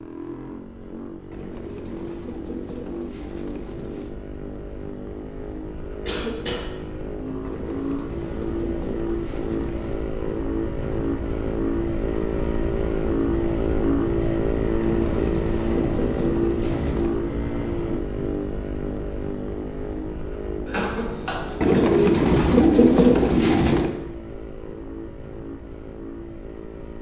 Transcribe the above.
(no speech)